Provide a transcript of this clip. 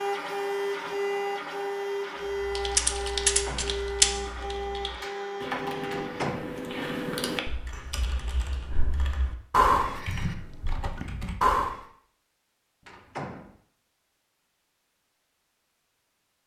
(no speech)